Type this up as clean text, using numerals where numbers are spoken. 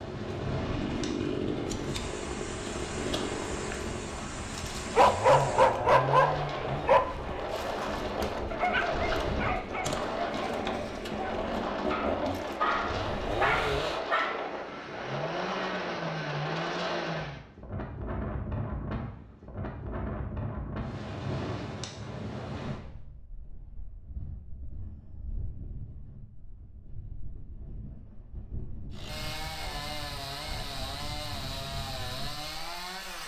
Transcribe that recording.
(no speech)